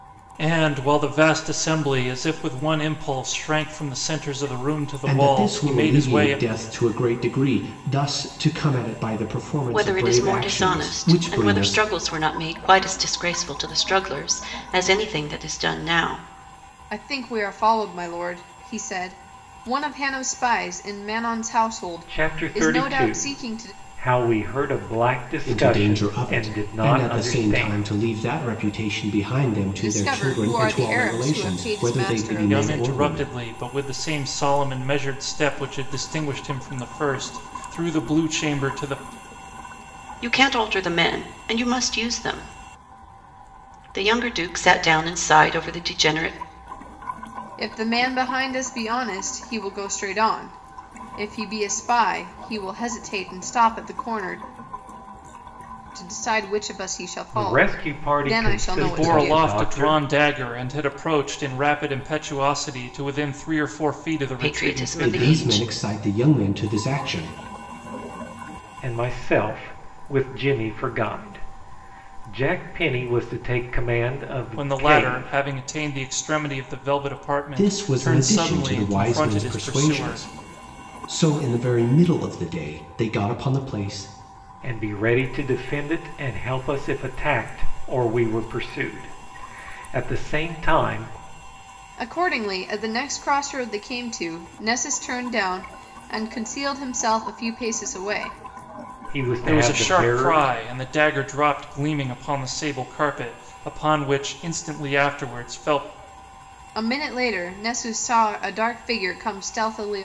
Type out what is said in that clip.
And, while the vast assembly, as if with one impulse, shrank from the centers of the room to the walls, he made his way death to a great degree, thus to come at it by the performance of brave actions. Whether it is more dishonest, and whether struggles were not made quite as disgraceful to the strugglers as anything that is done now. I think we are followed, my lord, he said. One of Hanno's spies in Manon's household Chapter 32. Is no doubt seeking to... How we heard a black discussion and did not understand. And at the same time to leave that reputation behind them to their children and to all their relations, whether they be men or women. Uninterruptedly, but with the same solemn and measured step which had distinguished him from the first, through the blue chamber to the... You can't alter the men, and you must use them. The younger duke sat down and sighed over the degenerate. If the man behind us be honest, he will go straight on. If he be a spy, he will hesitate and stop at the corner to decide which of us he shall follow. The rescue party then I shall know what to do. Bore aloft a drawn dagger and had approached in rapid impetuosity to within 3 or 4 feet of the retreating figure. These men excite the young men to this action. And myself, with Jimmy for guide. Jack Penny was to take command of the when the latter, having attained the extremity of the velvet apartment, this was turned suddenly and confronted his pursuer. So in the very middle of the day, they got upon the place, and be ready to defend it and help us if attacked, or we were pursued. At the same time... Accordingly, at the next crossroad they came to, Nessus turned down, and concealed himself a few paces away. There was a sharp cry, and the dagger dropped gleaming upon the sable carpet, upon which, instantly afterwards, fell... A minute later, Nessus saw a dark figure come stealthily